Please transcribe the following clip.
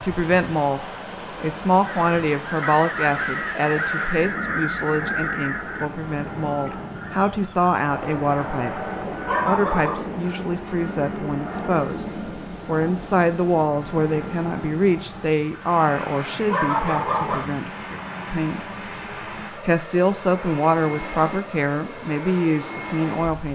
To prevent mold, a small quantity of carbolic acid added to paste, mucilage, and ink will prevent mold. How to thaw out a water pipe. Water pipes usually freeze up when exposed, or inside the walls where they cannot be reached. They are or should be packed to prevent paint. Castile soap and water with proper care may be used to clean oil paint.